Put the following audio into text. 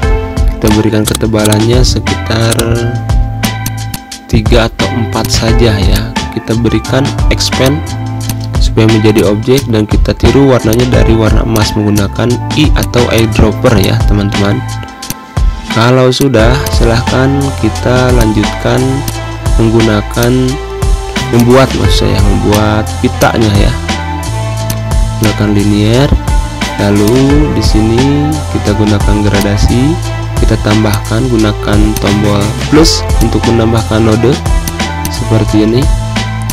Kita berikan ketebalannya sekitar 3 atau 4 saja ya. Kita berikan expand supaya menjadi objek, dan kita tiru warnanya dari warna emas menggunakan I atau eyedropper ya teman-teman. Kalau sudah, silahkan kita lanjutkan membuat pitanya ya. Gunakan linear, lalu di sini kita gunakan gradasi, kita tambahkan gunakan tombol plus untuk menambahkan node seperti ini.